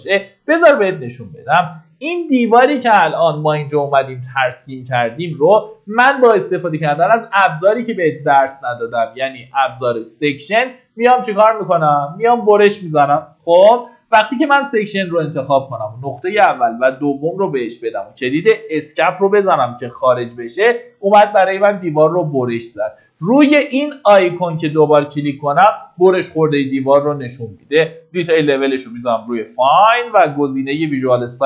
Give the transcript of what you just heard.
بذار بهت نشون بدم. این دیواری که الان ما اینجا اومدیم ترسیم کردیم رو من با استفاده کردن از ابزاری که بهت درس ندادم، یعنی ابزار سکشن، میام چیکار میکنم؟ میام برش میزنم. خب وقتی که من سکشن رو انتخاب کنم، نقطه اول و دوم رو بهش بدم و کلید اسکیپ رو بزنم که خارج بشه، اومد برای من دیوار رو برش زد. روی این آیکون که دوبار کلیک کنم برش خورده دیوار رو نشون میده. دیتیل لولش رو میذارم روی فاین و گزینه ویژوال